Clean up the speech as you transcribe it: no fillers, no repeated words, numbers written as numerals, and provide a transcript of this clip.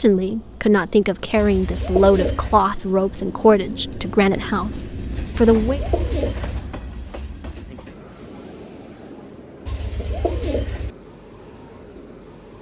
certainly could not think of carrying this load of cloth, ropes, and cordage to Granite House, for the weight...